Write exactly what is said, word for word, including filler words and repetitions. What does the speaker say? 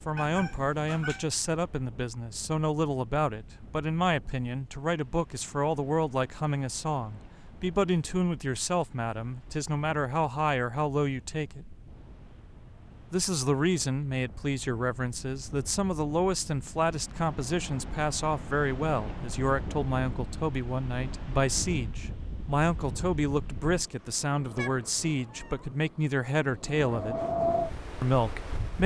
For my own part, I am but just set up in the business, so know little about it. But in my opinion, to write a book is for all the world like humming a song. Be but in tune with yourself, madam, 'tis no matter how high or how low you take it. This is the reason, may it please your reverences, that some of the lowest and flattest compositions pass off very well, as Yorick told my Uncle Toby one night, by siege. My Uncle Toby looked brisk at the sound of the word siege, but could make neither head or tail of it. Milk.